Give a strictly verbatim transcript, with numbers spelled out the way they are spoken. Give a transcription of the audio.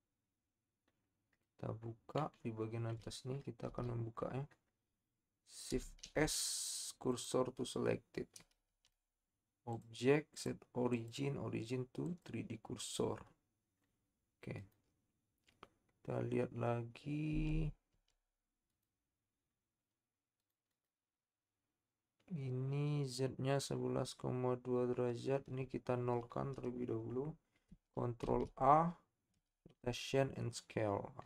Kita buka di bagian atas nih, kita akan membukanya. Shift S, cursor to selected. Object, set origin, origin to three D cursor. Oke. Kita lihat lagi. Ini Z-nya sebelas koma dua derajat. Ini kita nolkan terlebih dahulu. Control A, rotation and scale.